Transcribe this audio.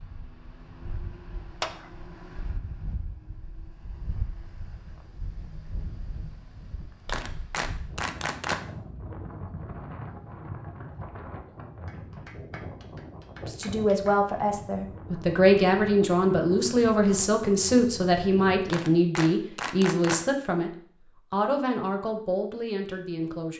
To do as well for Esther. With the grey gabardine drawn but loosely over his silken suit so that he might, if need be, easily slip from it, Otto Van Arkel boldly entered the enclosure.